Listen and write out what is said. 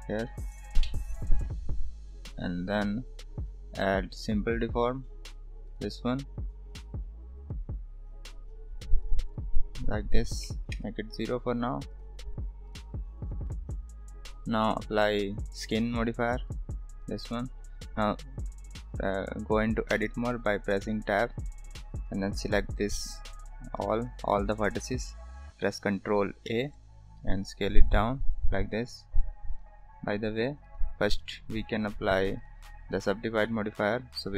here, and then add simple deform, this one, like this, make it 0 for now. Now apply skin modifier, this one. Now go into edit mode by pressing tab and then select this all the vertices, press Ctrl A and scale it down like this. By the way, first we can apply the subdivide modifier, so